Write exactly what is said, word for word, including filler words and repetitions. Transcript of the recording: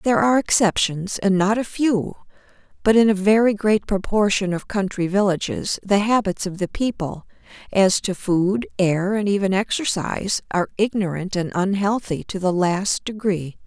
There are exceptions, and not a few, but in a very great proportion of country villages, the habits of the people, as to food, air, and even exercise, are ignorant and unhealthy to the last degree.